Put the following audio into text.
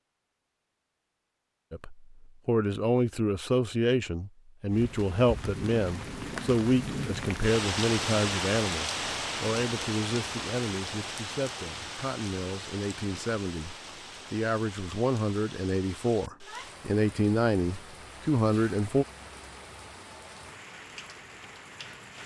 For it is only through association and mutual help that men, so weak as compared with many kinds of animals, are able to resist the enemies which beset them. Cotton mills in 1870, the average was 184. In 1890, 204.